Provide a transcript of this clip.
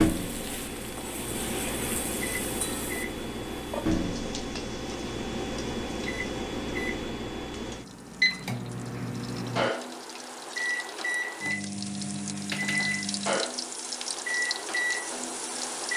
(no speech)